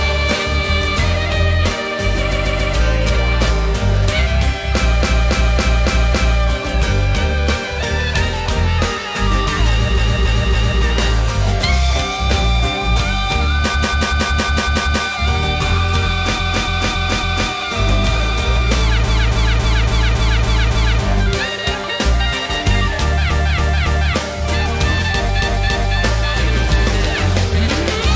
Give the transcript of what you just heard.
(no speech)